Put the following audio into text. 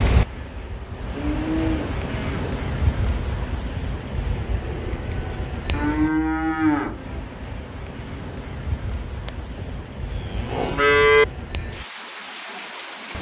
(no speech)